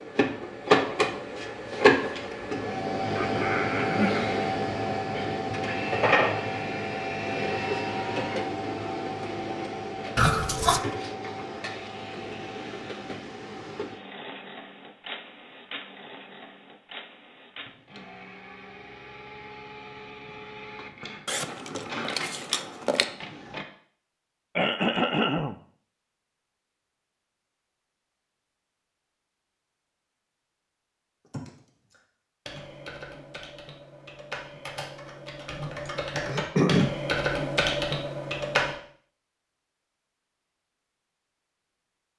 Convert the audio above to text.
(no speech)